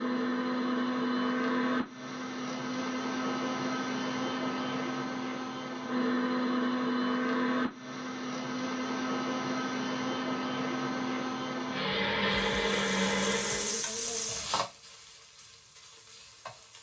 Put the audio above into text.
(no speech)